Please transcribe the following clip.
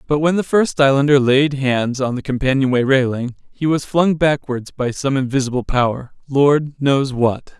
But when the first islander laid hands on the companionway railing, he was flung backwards by some invisible power, Lord knows what.